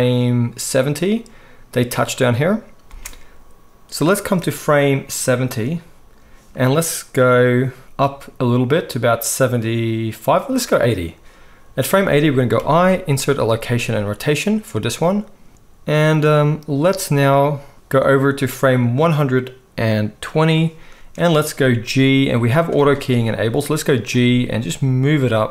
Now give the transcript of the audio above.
frame 70, they touch down here. So let's come to frame 70 and let's go up a little bit to about 75. Let's go 80. At frame 80, we're going to go I, insert a location and rotation for this one. And let's now go over to frame 120 and let's go G, and we have auto keying enabled. So let's go G and just move it up